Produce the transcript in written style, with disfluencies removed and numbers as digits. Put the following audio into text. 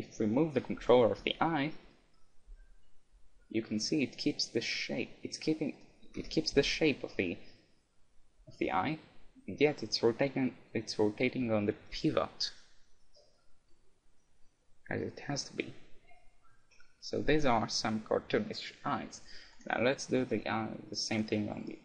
If we move the controller of the eye, you can see it keeps this shape. It keeps the shape of the eye, and yet it's rotating on the pivot, as it has to be. So these are some cartoonish eyes. Now let's do the same thing on the